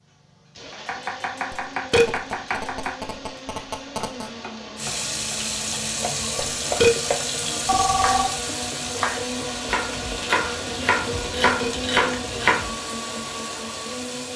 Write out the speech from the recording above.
(no speech)